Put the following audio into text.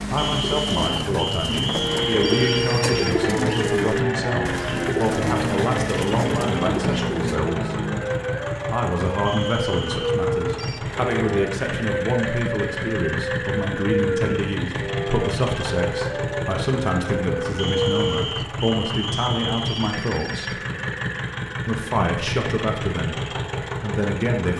I myself might forgot actually. Be a weird incarnation of some other forgotten himself, or perhaps the last of a long line of ancestral selves. I was a hardened vessel in such matters, having with the exception of one painful experience of my green and tender youth, but the softer sex, I sometimes think that this is a misnomer, almost entirely out of my thoughts. The fire shot up after them, and then again they